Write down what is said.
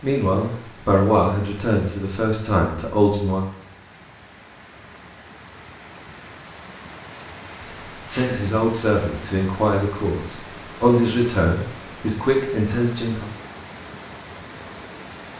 Meanwhile, Barrois had returned for the first time to Aldenois, sent his old servant to inquire the cause. On his return, his quick, intelligent